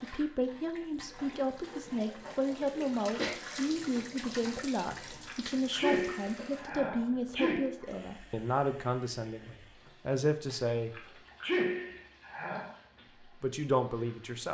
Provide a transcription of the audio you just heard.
The people hearing him speak out of his neck, for he had no mouth, immediately began to laugh, which in a short time led to their being as happy as ever. He nodded condescendingly, as if to say, "But you don't believe it yourself."